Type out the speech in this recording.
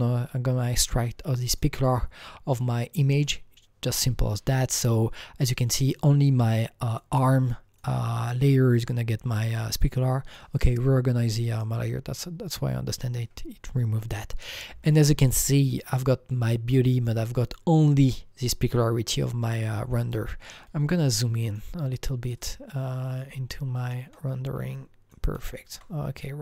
I'm gonna extract all this specular of my image, just simple as that. So as you can see, only my arm layer is gonna get my specular. Okay, reorganize my layer. That's why I understand it removed that. And as you can see, I've got my beauty, but I've got only the specularity of my render. I'm gonna zoom in a little bit into my rendering. Perfect. Okay.